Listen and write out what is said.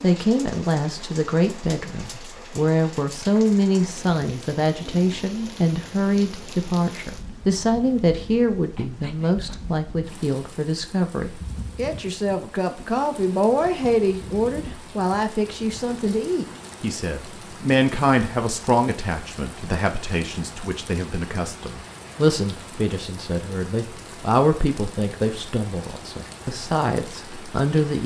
They came at last to the great bedroom, where were so many signs of agitation and hurried departure, deciding that here would be the most likely field for discovery. "Get yourself a cup of coffee, boy," Hetty ordered, "while I fix you something to eat," he said. Mankind have a strong attachment to the habitations to which they have been accustomed. "Listen," Peterson said hurriedly, "our people think they've stumbled on something. Besides, under the